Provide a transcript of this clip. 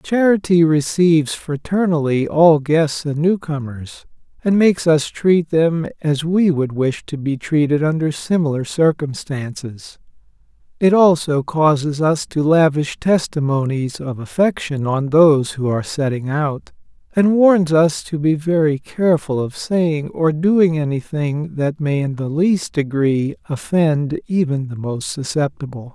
Charity receives fraternally all guests and newcomers, and makes us treat them as we would wish to be treated under similar circumstances. It also causes us to lavish testimonies of affection on those who are setting out, and warns us to be very careful of saying or doing anything that may in the least degree offend even the most susceptible.